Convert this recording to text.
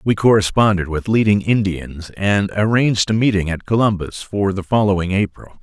We corresponded with leading Indians and arranged a meeting at Columbus for the following April.